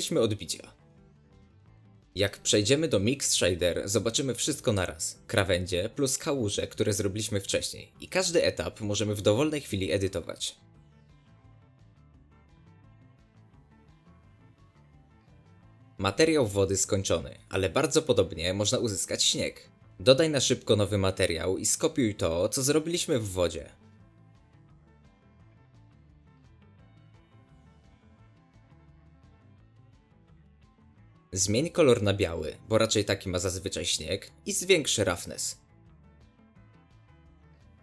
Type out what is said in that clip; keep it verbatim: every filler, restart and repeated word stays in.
Jesteśmy odbicia. Jak przejdziemy do Mix Shader, zobaczymy wszystko naraz. Krawędzie plus kałuże, które zrobiliśmy wcześniej. I każdy etap możemy w dowolnej chwili edytować. Materiał wody skończony, ale bardzo podobnie można uzyskać śnieg. Dodaj na szybko nowy materiał i skopiuj to, co zrobiliśmy w wodzie. Zmień kolor na biały, bo raczej taki ma zazwyczaj śnieg, i zwiększ roughness.